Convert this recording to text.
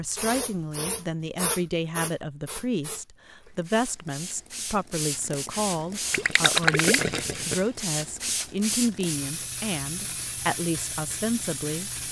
strikingly than the everyday habit of the priest, the vestments, properly so called, are ornate, grotesque, inconvenient, and, at least ostensibly,